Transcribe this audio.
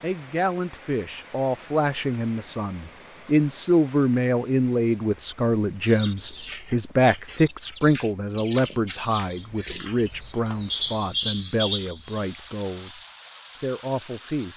A gallant fish, all flashing in the sun, in silver mail inlaid with scarlet gems, his back thick sprinkled as a leopard's hide with rich brown spots and belly of bright gold. Their awful feast